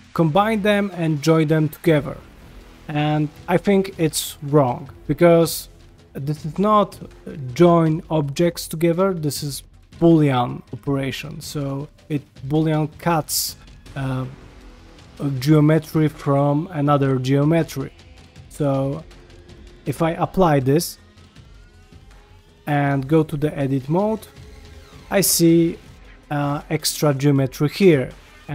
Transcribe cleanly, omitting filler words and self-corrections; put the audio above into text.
combine them and join them together. And I think it's wrong, because this is not join objects together, this is Boolean operation. So Boolean cuts a geometry from another geometry. So if I apply this and go to the edit mode, I see extra geometry here.